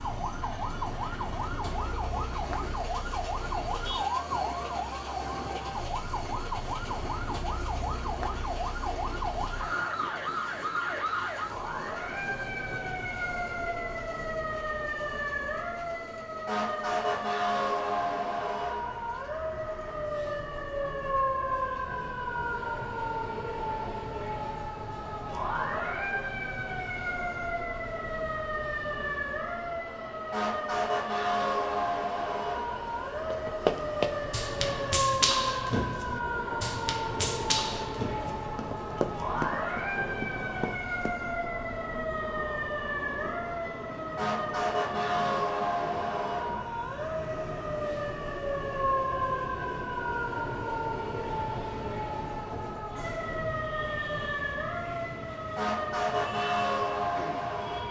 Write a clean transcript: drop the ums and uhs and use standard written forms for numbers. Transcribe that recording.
(no speech)